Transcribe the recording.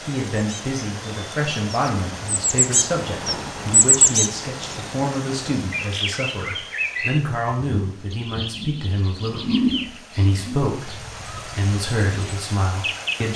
He had been busy with a fresh embodiment of his favorite subject, into which he had sketched the form of the student as the sufferer. Then Carl knew that he might speak to him of Lily, and he spoke, and was heard with a smile. He had